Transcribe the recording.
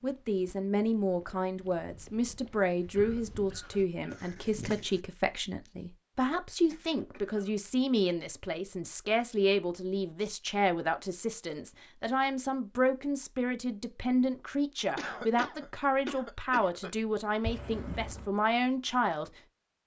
With these and many more kind words, Mr. Bray drew his daughter to him and kissed her cheek affectionately. "Perhaps you think, because you see me in this place, and scarcely able to leave this chair without assistance, that I am some broken-spirited, dependent creature, without the courage or power to do what I may think best for my own child.